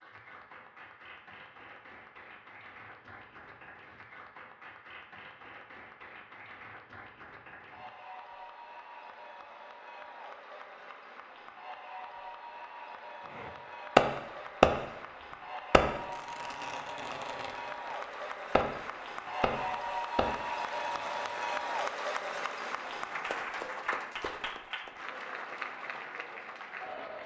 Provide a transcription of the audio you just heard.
(no speech)